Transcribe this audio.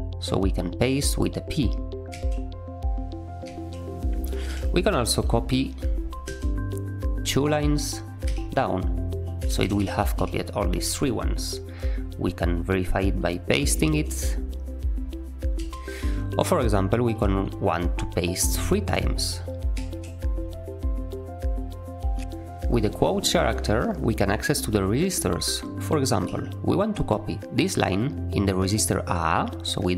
so we can paste with a P. We can also copy 2 lines down, so it will have copied all these 3 ones. We can verify it by pasting it. Or for example, we can want to paste 3 times. With the quote character, we can access to the registers. For example, we want to copy this line in the register A, so we